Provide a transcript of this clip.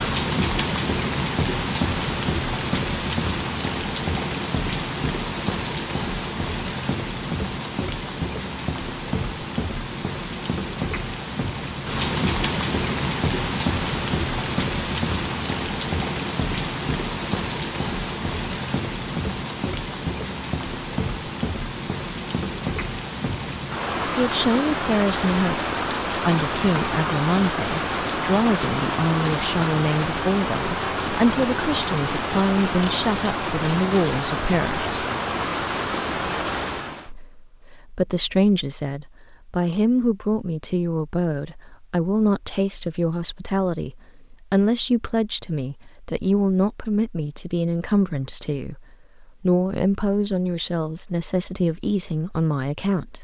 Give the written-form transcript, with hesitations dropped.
He had shown the Saracen host, under King Agramante, driving the army of Charlemagne before them, until the Christians had finally been shut up within the walls of Paris. But the stranger said, "By him who brought me to your abode, I will not taste of your hospitality, unless you pledge to me that you will not permit me to be an encumbrance to you, nor impose on yourselves necessity of eating on my account."